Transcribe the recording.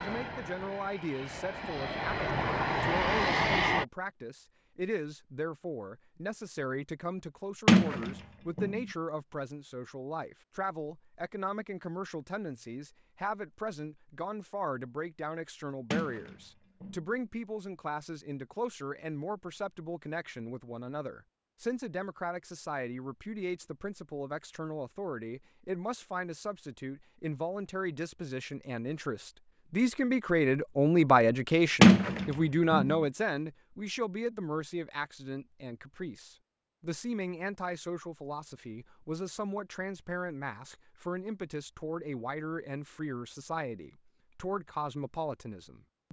To make the general ideas set forth applicable to our own educational practice, it is, therefore, necessary to come to closer quarters with the nature of present social life. Travel, economic and commercial tendencies have at present gone far to break down external barriers, to bring peoples and classes into closer and more perceptible connection with one another. Since a democratic society repudiates the principle of external authority, it must find a substitute in voluntary disposition and interest. These can be created only by education. If we do not know its end, we shall be at the mercy of accident and caprice. The seeming anti-social philosophy was a somewhat transparent mask for an impetus toward a wider and freer society, toward cosmopolitanism.